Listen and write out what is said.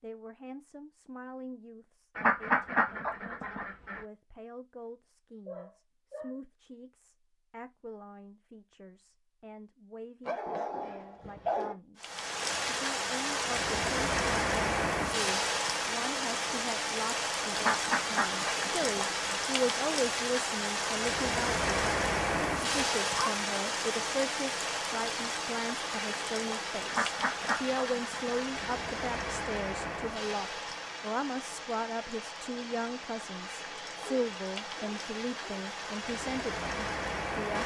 They were handsome, smiling youths of 18 and 20, with pale gold skins, smooth cheeks, aquiline features, and wavy black hair like dummies. To be any of the things one has to have lots of time. Tilly, who was always listening and looking out for her, dishes from her with a furtive, frightened glance at her stony face. Tia went slowly up the back stairs to her loft. Llamas brought up his 2 young cousins, Silver and Felipe, and presented them. Tia